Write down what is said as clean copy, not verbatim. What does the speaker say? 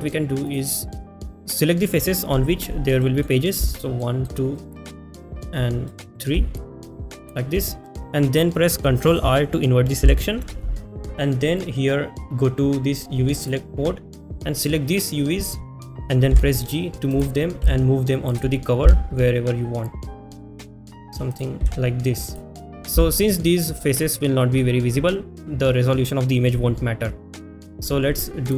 we can do is select the faces on which there will be pages. So 1, 2 and 3 like this, and then press Ctrl R to invert the selection, and then here go to this UV select mode and select these UVs, and then press G to move them and move them onto the cover wherever you want, something like this. So since these faces will not be very visible, the resolution of the image won't matter. So let's do